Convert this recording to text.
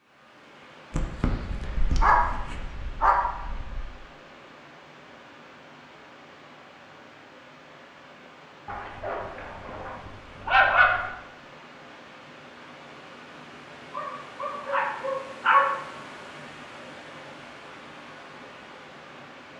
(no speech)